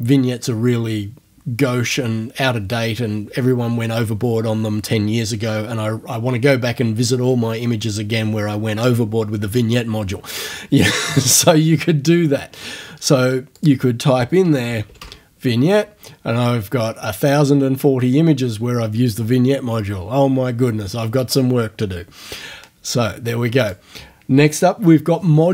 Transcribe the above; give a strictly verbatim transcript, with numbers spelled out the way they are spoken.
vignettes are really gauche and out of date, and everyone went overboard on them ten years ago, and I, I want to go back and visit all my images again where I went overboard with the vignette module. Yeah, so you could do that. So you could type in there vignette, and I've got one thousand forty images where I've used the vignette module. Oh my goodness, I've got some work to do. So there we go. Next up, we've got modules.